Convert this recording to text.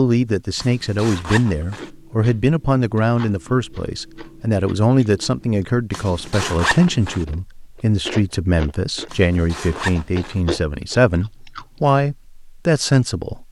believed that the snakes had always been there, or had been upon the ground in the first place, and that it was only that something occurred to call special attention to them in the streets of Memphis, January 15, 1877, why, that's sensible.